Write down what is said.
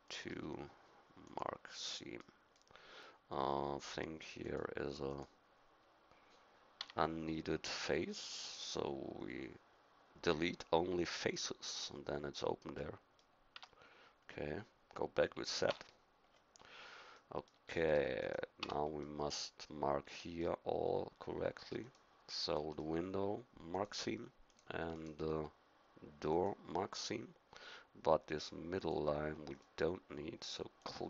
to mark theme. Thing here is a unneeded face, so we delete only faces, and then it's open there. Okay, go back with set. Okay, now we must mark here all correctly. So the window mark theme and the door mark theme, but this middle line we don't need, so clear